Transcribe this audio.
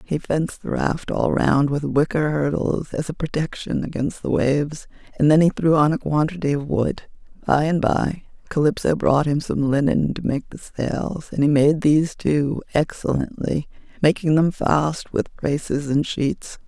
He fenced the raft all round with wicker hurdles as a protection against the waves, and then he threw on a quantity of wood. By and by, Calypso brought him some linen to make the sails, and he made these too excellently, making them fast with braces and sheets.